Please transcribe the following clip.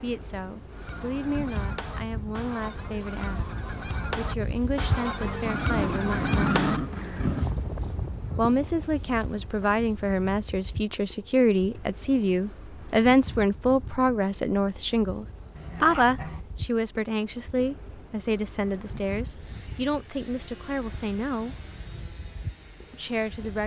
Be it so. Believe me or not, I have one last favor to ask, which your English sense of fair play will not deny." While Mrs. Lecount was providing for her master's future security at Sea View, events were in full progress at North Shingles. "Papa," she whispered anxiously, as they descended the stairs, "you don't think Mr. Clare will say no?"